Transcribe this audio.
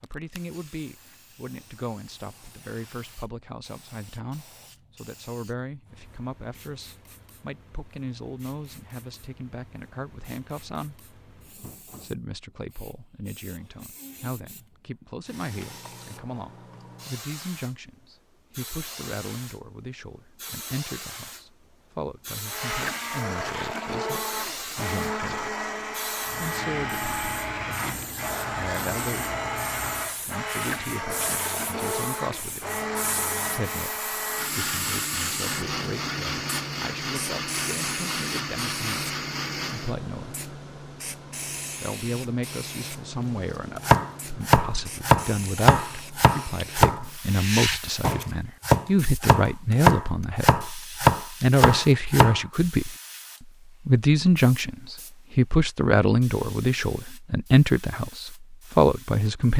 A pretty thing it would be, wouldn't it, to go and stop at the very first public house outside the town, so that Sourberry, if you come up after us, might poke in his old nose and have us taken back in a cart with handcuffs on? Said Mr. Claypole in a jeering tone. Now then, keep close at my heels and come along. With these injunctions, he pushed the rattling door with his shoulder and entered the house, followed by his companion and so that'll do. Don't forget to your questions until I'm cross with you, said Ned, disengaging himself with great care. I should look up the intention of Dennis, replied Noah. They'll be able to make us useful some way or another. Impossibly done without, replied Fig in a most decided manner. You've hit the right nail upon the head, and are as safe here as you could be. With these injunctions, he pushed the rattling door with his shoulder and entered the house, followed by his companion.